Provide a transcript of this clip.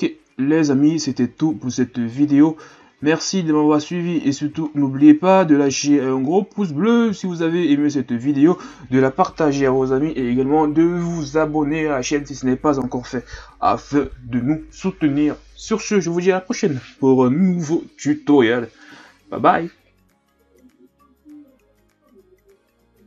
Ok, les amis, c'était tout pour cette vidéo. Merci de m'avoir suivi et surtout n'oubliez pas de lâcher un gros pouce bleu si vous avez aimé cette vidéo, de la partager à vos amis et également de vous abonner à la chaîne si ce n'est pas encore fait afin de nous soutenir. Sur ce, je vous dis à la prochaine pour un nouveau tutoriel. Bye bye.